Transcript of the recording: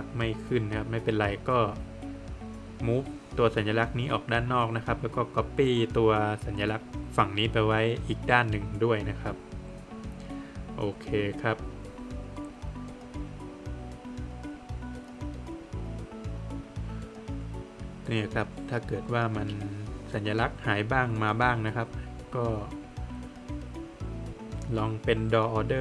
ไม่ขึ้นนะครับไม่เป็นไรก็ move ตัวสัญลักษณ์นี้ออกด้านนอกนะครับแล้วก็ copy ตัวสัญลักษณ์ฝั่งนี้ไปไว้อีกด้านหนึ่งด้วยนะครับโอเคครับนี่ครับถ้าเกิดว่ามันสัญลักษณ์หายบ้างมาบ้างนะครับก็ลองเป็น door order